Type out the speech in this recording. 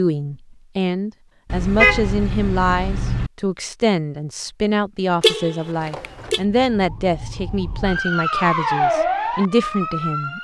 doing, and, as much as in him lies, to extend and spin out the offices of life, and then let death take me planting my cabbages, indifferent to him,